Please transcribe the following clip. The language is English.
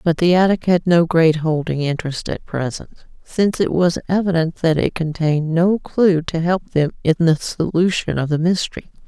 but the attic had no great holding interest at present, since it was evident that it contained no clue to help them in the solution of the mystery.